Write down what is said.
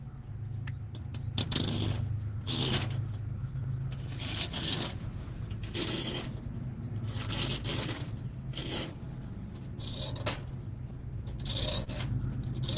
(no speech)